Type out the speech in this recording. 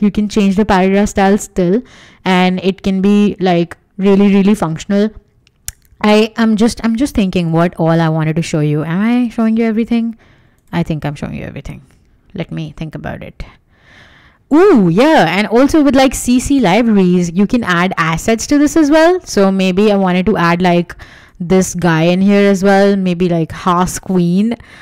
you can change the paragraph style still, and it can be like really functional. I'm just thinking what all I wanted to show you. Am I showing you everything? I think I'm showing you everything. Let me think about it. Ooh, yeah, and also with like CC libraries, you can add assets to this as well. So maybe I wanted to add like this guy in here as well, maybe like Haas Queen.